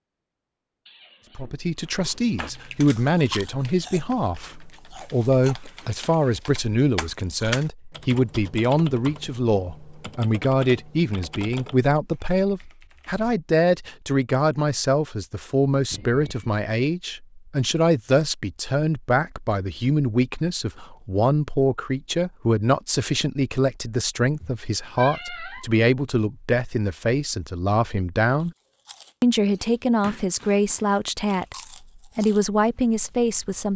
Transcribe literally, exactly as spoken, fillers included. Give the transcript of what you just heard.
property to trustees who would manage it on his behalf, although, as far as Britannula was concerned, he would be beyond the reach of law, and regarded even as being without the pale of... Had I dared to regard myself as the foremost spirit of my age, and should I thus be turned back by the human weakness of one poor creature who had not sufficiently collected the strength of his heart to be able to look death in the face and to laugh him down? The stranger had taken off his grey slouched hat, and he was wiping his face with some